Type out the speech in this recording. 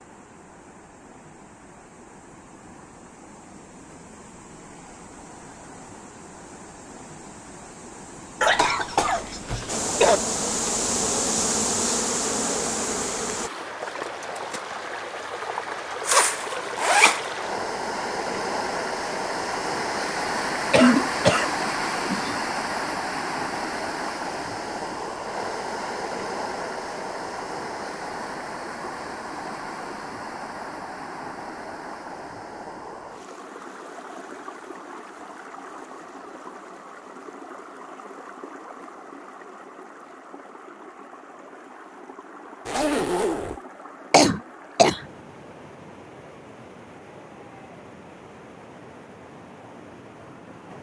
(no speech)